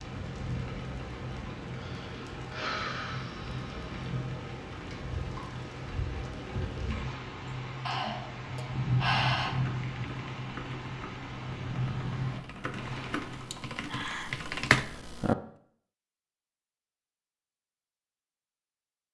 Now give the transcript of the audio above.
(no speech)